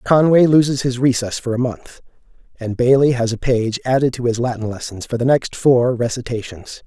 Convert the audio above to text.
Conway loses his recess for a month, and Bailey has a page added to his Latin lessons for the next 4 recitations.